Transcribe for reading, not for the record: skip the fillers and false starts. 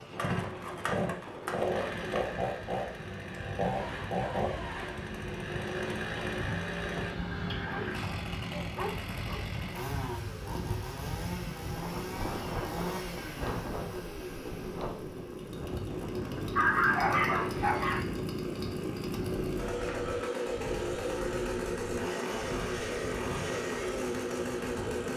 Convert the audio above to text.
(no speech)